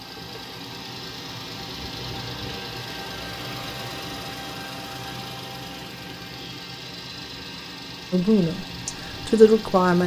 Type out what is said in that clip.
Bruno. To the requirement